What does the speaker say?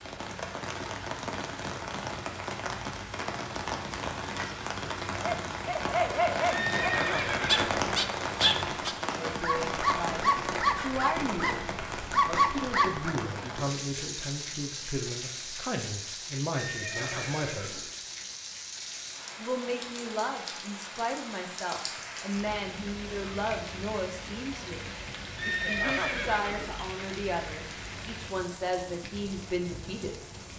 Who are you? I feel that you have become into intensely filling kindness in my treatment of my person. Will make me love, in spite of myself, a man who neither loves nor esteems me. It's in his desire to honor the other. Each one says that he has been defeated.